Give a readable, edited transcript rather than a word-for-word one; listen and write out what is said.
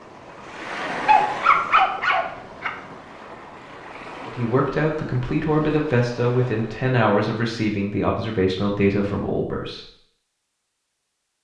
He worked out the complete orbit of Vesta within 10 hours of receiving the observational data from Olbers.